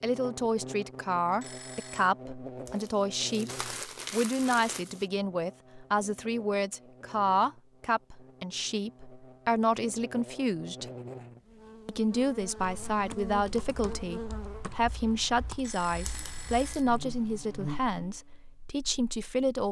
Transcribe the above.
a little toy street car, a cup, and a toy sheep would do nicely to begin with, as the three words car, cup, and sheep are not easily confused. You can do this by sight without difficulty. Have him shut his eyes, place an object in his little hands, teach him to feel it over